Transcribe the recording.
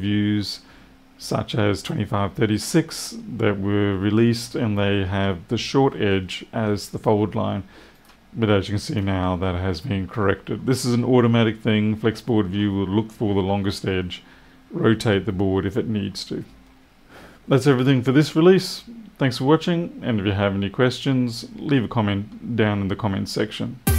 views such as 2536 that were released, and they have the short edge as the fold line. But as you can see now, that has been corrected. This is an automatic thing. Flexboard View will look for the longest edge, rotate the board if it needs to. That's everything for this release. Thanks for watching, and if you have any questions, leave a comment down in the comments section.